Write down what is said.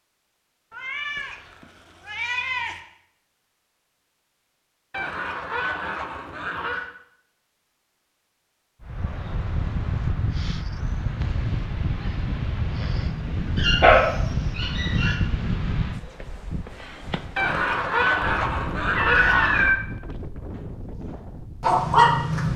(no speech)